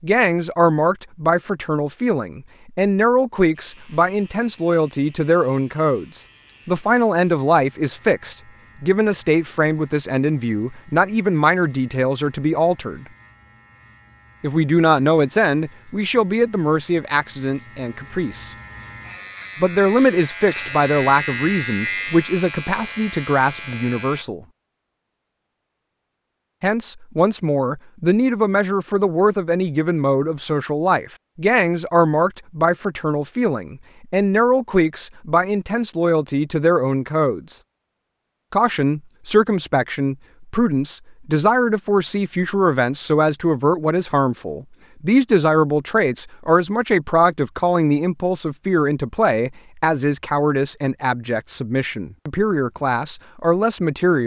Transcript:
Gangs are marked by fraternal feeling, and narrow cliques by intense loyalty to their own codes. The final end of life is fixed. Given a state framed with this end in view, not even minor details are to be altered. If we do not know its end, we shall be at the mercy of accident and caprice. But their limit is fixed by their lack of reason, which is a capacity to grasp the universal. Hence, once more, the need of a measure for the worth of any given mode of social life. Gangs are marked by fraternal feeling, and narrow cliques by intense loyalty to their own codes. Caution, circumspection, prudence, desire to foresee future events so as to avert what is harmful. These desirable traits are as much a product of calling the impulse of fear into play as is cowardice and abject submission. Superior class are less material